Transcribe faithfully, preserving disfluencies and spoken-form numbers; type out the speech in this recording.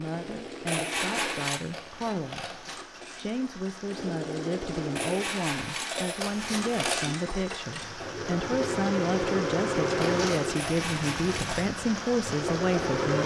mother and the Scots writer Carlyle. James Whistler's mother lived to be an old woman, as one can guess from the picture, and her son loved her just as dearly as he did when he beat the prancing horses away from him.